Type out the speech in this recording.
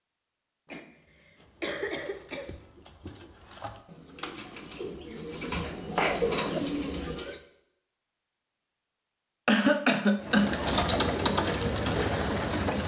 (no speech)